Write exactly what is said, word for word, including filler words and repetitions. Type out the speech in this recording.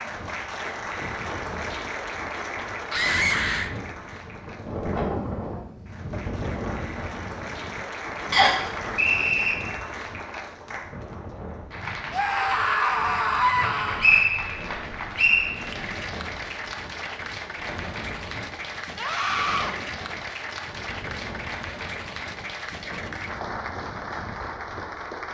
(no speech)